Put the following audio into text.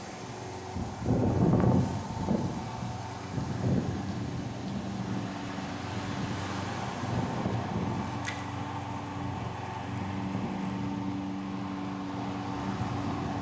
(no speech)